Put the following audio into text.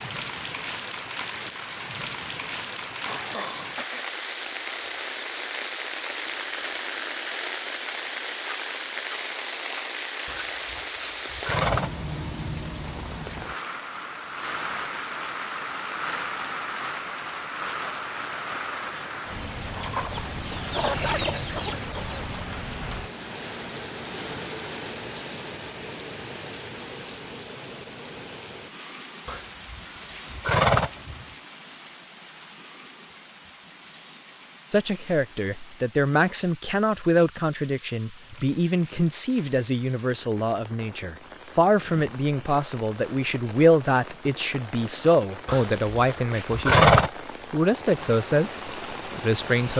Such a character that their maxim cannot without contradiction be even conceived as a universal law of nature. Far from it being possible that we should will that it should be so. Oh, that a wife in my position, who respects herself, restrains